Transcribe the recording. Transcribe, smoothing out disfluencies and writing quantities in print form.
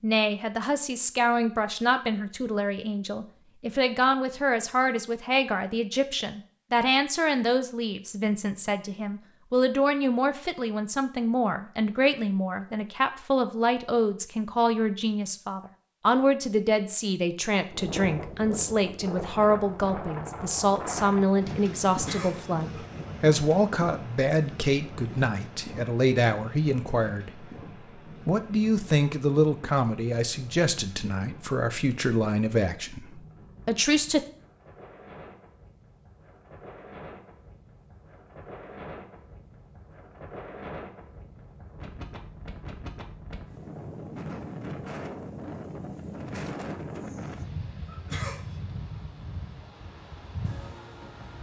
Nay, had the hussy's scouring brush not been her tutelary angel, if it had gone with her as hard as with Hagar, the Egyptian. "That answer and those leaves," Vincent said to him, "will adorn you more fitly when something more, and greatly more, than a cap full of light odes can call your genius father." Onward to the Dead Sea they tramped to drink, unslaked and with horrible gulpings, the salt, somnolent, inexhaustible flood. As Walcott bade Kate good night at a late hour, he inquired, "What do you think of the little comedy I suggested tonight for our future line of action?" "A truce to